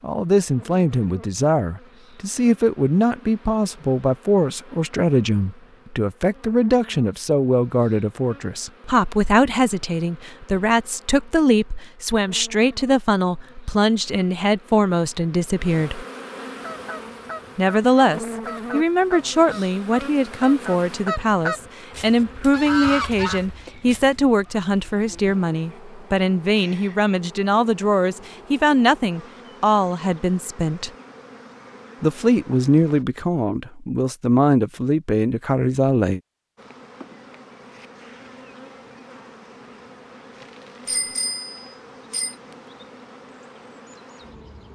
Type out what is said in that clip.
All this inflamed him with desire to see if it would not be possible by force or stratagem to effect the reduction of so well-guarded a fortress. Hop, without hesitating, the rats took the leap, swam straight to the funnel, plunged in head foremost, and disappeared. Nevertheless, he remembered shortly what he had come for to the palace, and improving the occasion, he set to work to hunt for his dear money. But in vain he rummaged in all the drawers. He found nothing. All had been spent. The fleet was nearly becalmed, whilst the mind of Felipe de Carrizales